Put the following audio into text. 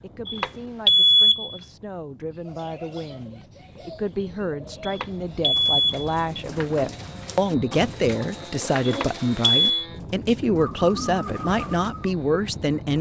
It could be seen like a sprinkle of snow driven by the wind. It could be heard striking the deck like the lash of a whip. Long to get there, decided Button-Bright, and if you were close up it might not be worse than